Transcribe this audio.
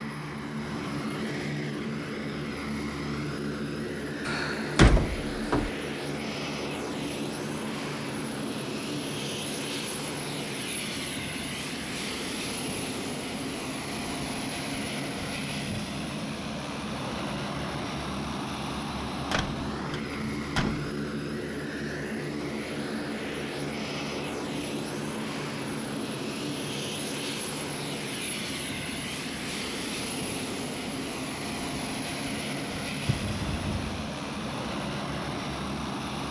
(no speech)